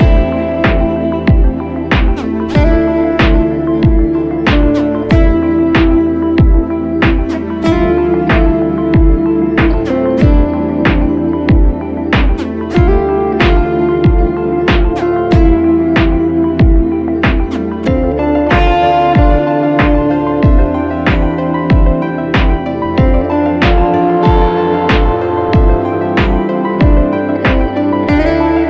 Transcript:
(no speech)